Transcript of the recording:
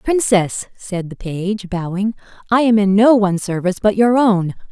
"Princess," said the page, bowing, "I am in no one's service but your own.